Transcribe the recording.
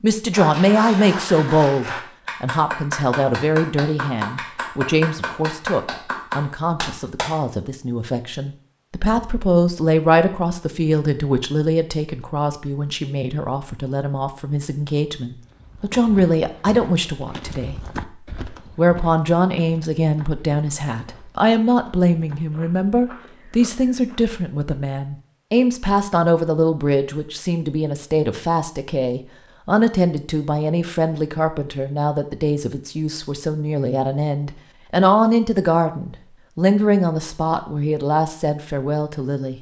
"Mr. John, may I make so bold?" And Hopkins held out a very dirty hand, which James of course took, unconscious of the cause of this new affection. The path proposed lay right across the field into which Lily had taken Crosbie when she made her offer to let him off from his engagement. "Oh, John, really, I don't wish to walk to-day." Whereupon John Eames again put down his hat. "I am not blaming him, remember. These things are different with a man." Eames passed on over the little bridge, which seemed to be in a state of fast decay, unattended to by any friendly carpenter, now that the days of its use were so nearly at an end, and on into the garden, lingering on the spot where he had last said farewell to Lily.